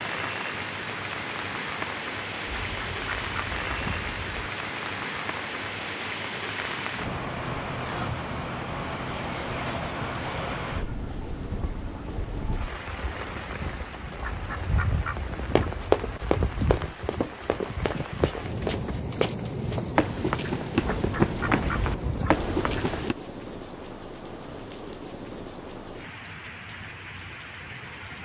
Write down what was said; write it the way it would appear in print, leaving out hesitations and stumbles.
(no speech)